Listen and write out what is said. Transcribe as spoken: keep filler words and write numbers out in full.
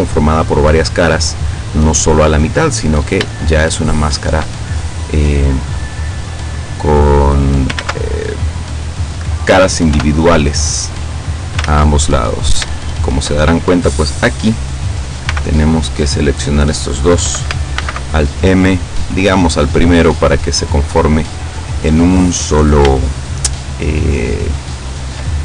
conformada por varias caras, no solo a la mitad, sino que ya es una máscara eh, con eh, caras individuales a ambos lados. Como se darán cuenta, pues aquí tenemos que seleccionar estos dos, al M, digamos al primero, para que se conforme en un solo eh,